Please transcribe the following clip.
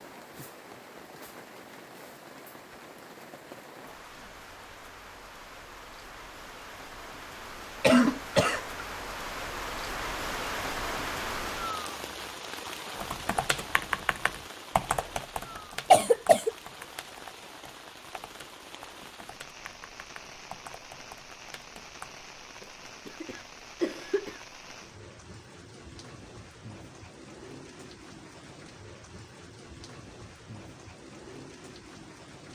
(no speech)